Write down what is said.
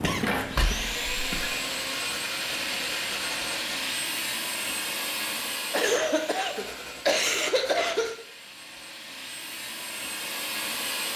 (no speech)